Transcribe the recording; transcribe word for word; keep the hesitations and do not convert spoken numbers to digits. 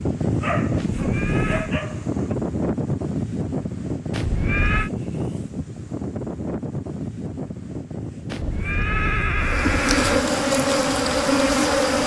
(no speech)